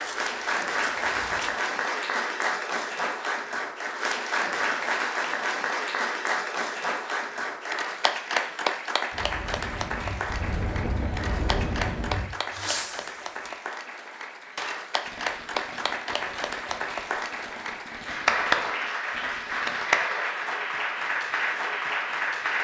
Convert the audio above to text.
(no speech)